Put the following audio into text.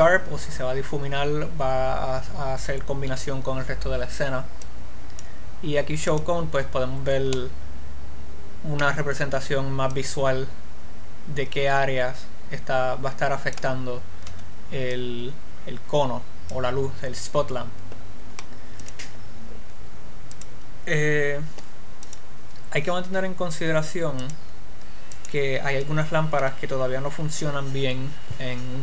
sharp o si se va a difuminar va a hacer combinación con el resto de la escena. Y aquí show cone, pues podemos ver una representación más visual de qué áreas va a estar afectando el cono o la luz, el spot lamp. Hay que mantener en consideración que hay algunas lámparas que todavía no funcionan bien en